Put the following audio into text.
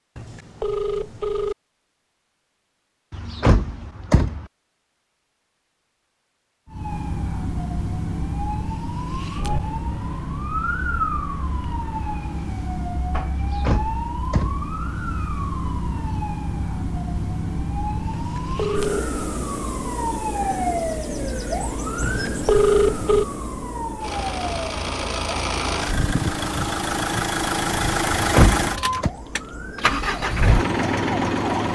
(no speech)